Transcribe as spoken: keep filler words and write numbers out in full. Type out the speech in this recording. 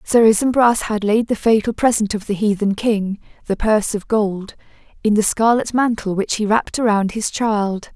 Sir Isumbras had laid the fatal present of the heathen king, the purse of gold, in the scarlet mantle which he wrapped around his child.